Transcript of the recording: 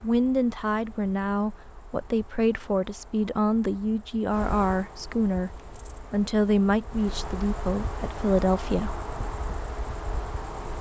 Wind and tide were now what they prayed for to speed on the UGRR schooner until they might reach the depot at Philadelphia.